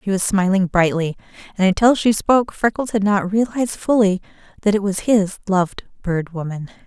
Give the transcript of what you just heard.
He was smiling brightly, and until she spoke, Freckles had not realized fully that it was his loved bird woman.